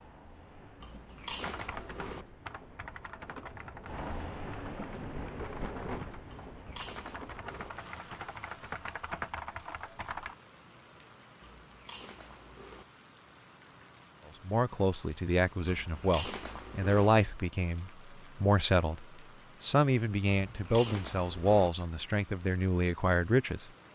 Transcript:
More closely to the acquisition of wealth, and their life became more settled. Some even began to build themselves walls on the strength of their newly acquired riches.